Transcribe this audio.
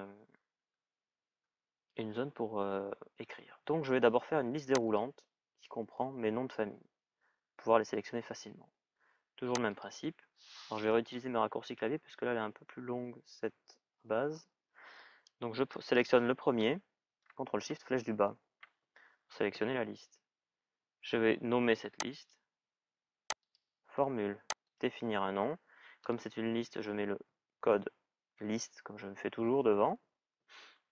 une zone pour écrire. Donc je vais d'abord faire une liste déroulante qui comprend mes noms de famille, pour pouvoir les sélectionner facilement. Toujours le même principe. Alors je vais réutiliser mes raccourcis clavier parce que là elle est un peu plus longue cette base. Donc je sélectionne le premier, CTRL SHIFT, flèche du bas, pour sélectionner la liste. Je vais nommer cette liste, formule, définir un nom. Comme c'est une liste, je mets le code liste, comme je le fais toujours devant.